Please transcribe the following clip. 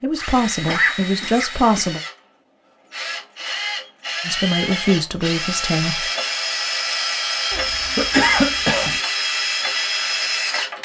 It was possible. It was just possible. Mr. Mite refused to believe his tale.